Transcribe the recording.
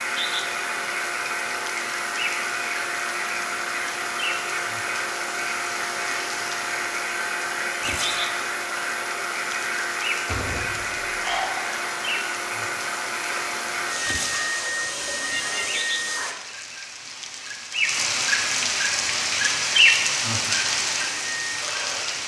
(no speech)